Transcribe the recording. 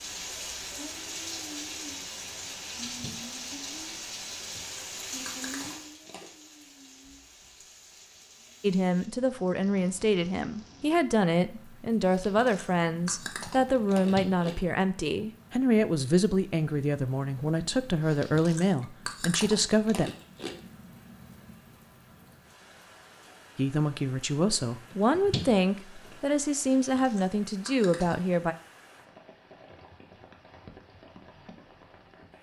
him to the fort and reinstated him. He had done it, in dearth of other friends, that the ruin might not appear empty. Henriette was visibly angry the other morning when I took to her the early mail, and she discovered that the monkey virtuoso. One would think that as he seems to have nothing to do about here